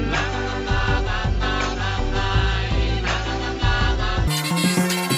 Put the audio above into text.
(no speech)